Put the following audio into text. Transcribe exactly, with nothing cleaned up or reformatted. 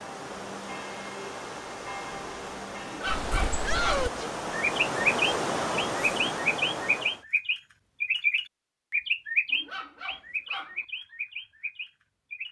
(no speech)